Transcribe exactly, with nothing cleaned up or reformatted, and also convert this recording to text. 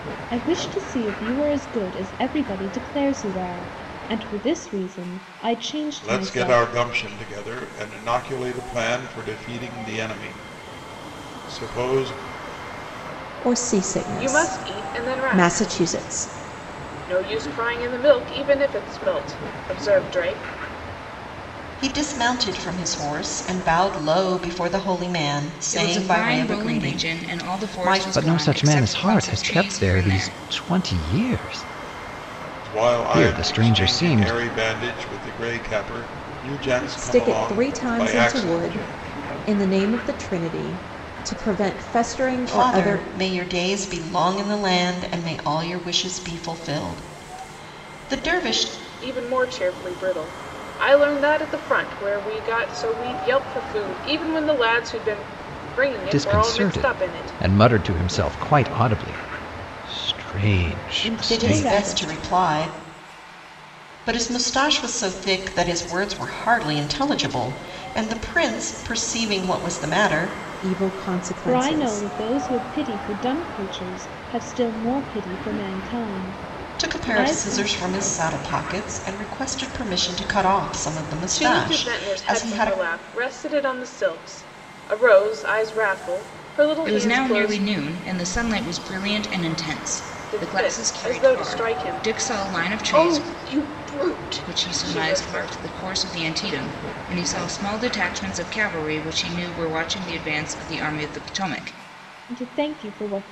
I wish to see if you are as good as everybody declares you are, and for this reason, I changed myself. Let's get our gumption together and inoculate a plan for defeating the enemy. Suppose... Or seasickness. You must eat and then rest. Massachusetts. No use crying in the milk, even if it's spilt, observed Drake. He dismounted from his horse and bowed low before the holy man, saying by way of a greeting, region, and all the forest but no such man as Hart has kept there these twenty years. While Here, I the stranger seemed... airy bandage with the gray capper, you gents Stick it three times into wood, in the name of the Trinity, to prevent festering Father, or other... may your days be long in the land, and may all your wishes be fulfilled. The dervish... even more cheerfully brittle. I learned that at the front, where we got so we'd yelp for food, even when the lads who'd been bringing it were all mixed up in it. And muttered to himself quite audibly, strange mistake. Did his best to reply, but his moustache was so thick that his words were hardly intelligible, and the prince, perceiving what was the matter, evil consequences. For I know that those who have pity for dumb creatures have still more pity for mankind. Took a pair of scissors from his saddle pockets and requested permission to cut off some of the moustache, as he had a lap, rested it on the silks, arose, eyes wrathful, her little It was now nearly noon, and the sunlight was brilliant and intense. The glasses carried as though to strike him. Dick saw a line of trees, oh, you brute, which he surmised marked the course of the Antietam, and he saw small detachments of cavalry which he knew were watching the advance of the Army of the Potomac. And to thank you for what